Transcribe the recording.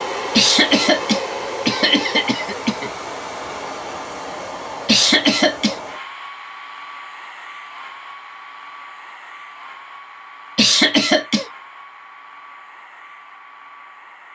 (no speech)